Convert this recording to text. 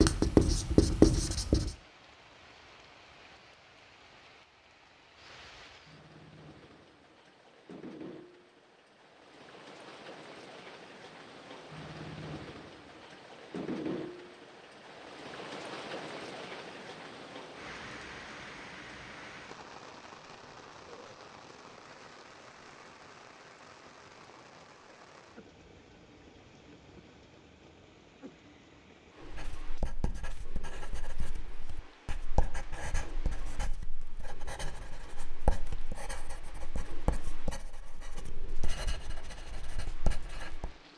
(no speech)